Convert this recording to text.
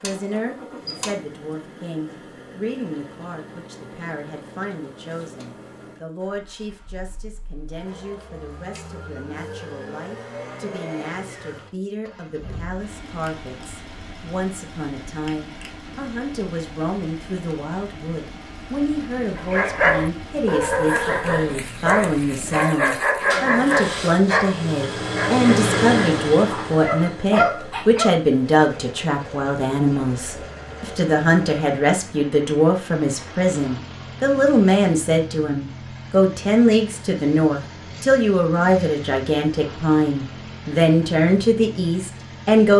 "Prisoner," said the Dwarf King, reading the card which the parrot had finally chosen, "the Lord Chief Justice condemns you for the rest of your natural life to be master beater of the palace carpets. Once upon a time, a hunter was roaming through the wild wood when he heard a voice crying piteously for aid. Following the sound, the hunter plunged ahead and discovered a dwarf caught in a pit, which had been dug to trap wild animals. After the hunter had rescued the dwarf from his prison, the little man said to him, 'Go 10 leagues to the north till you arrive at a gigantic pine. Then turn to the east and go